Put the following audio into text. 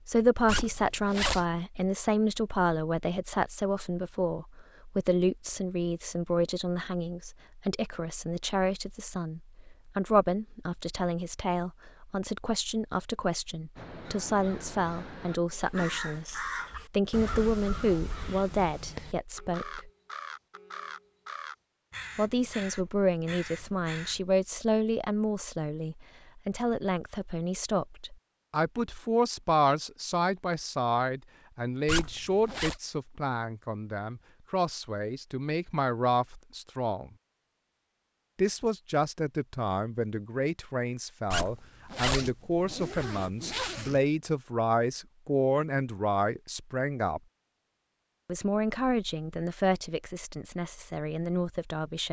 So the party sat round the fire in the same little parlour where they had sat so often before, with the lutes and wreaths embroidered on the hangings, and Icarus and the chariot of the sun; and Robin, after telling his tale, answered question after question, till silence fell, and all sat motionless, thinking of the woman who, while dead, yet spoke. While these things were brewing in Edith's mind, she rode slowly and more slowly, until at length her pony stopped. I put 4 spars side by side, and laid short bits of plank on them crossways to make my raft strong. This was just at the time when the great rains fell, and in the course of a month blades of rice, corn, and rye sprang up. Was more encouraging than the furtive existence necessary in the north of Derbyshire